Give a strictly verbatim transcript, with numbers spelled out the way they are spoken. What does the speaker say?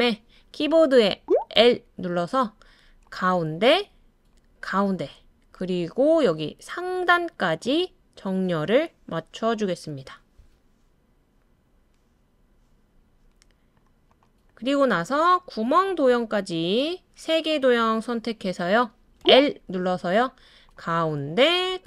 다음에 키보드에 엘 눌러서 가운데, 가운데, 그리고 여기 상단까지 정렬을 맞춰주겠습니다. 그리고 나서 구멍 도형까지 세 개 도형 선택해서요. 엘 눌러서요. 가운데,